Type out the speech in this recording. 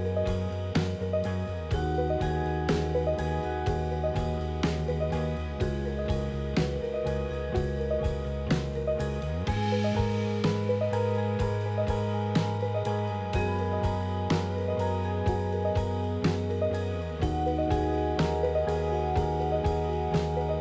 (no speech)